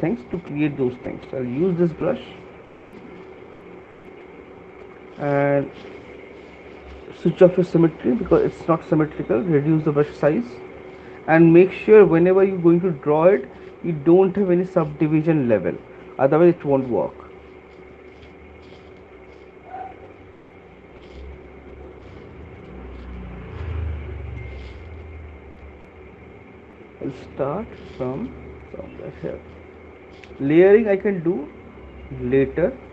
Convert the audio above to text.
things to create those things. I'll use this brush and switch off your symmetry because it's not symmetrical. Reduce the brush size and make sure whenever you're going to draw it, you don't have any subdivision level, otherwise it won't work. I'll start from somewhere here. Layering I can do later.